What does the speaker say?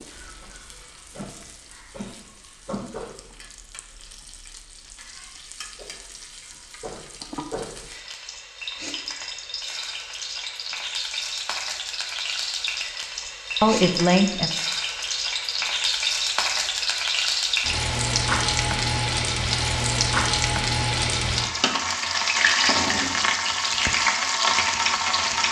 Its length and